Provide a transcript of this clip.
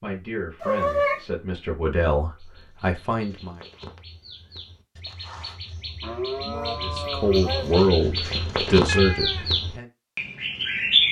"My dear friend," said Mr. Waddell, "I find this cold world deserted."